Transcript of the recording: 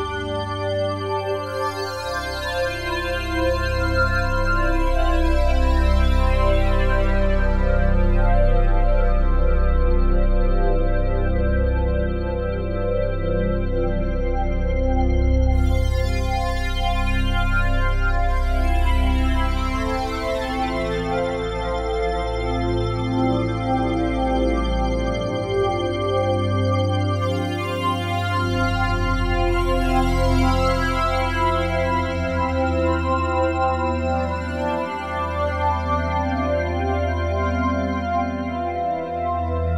(no speech)